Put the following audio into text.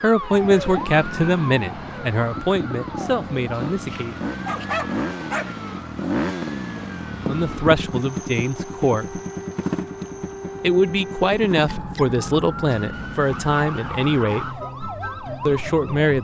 Her appointments were kept to the minute, and her appointment self-made on this occasion. On the threshold of Dane's court. It would be quite enough for this little planet, for a time at any rate. Their short married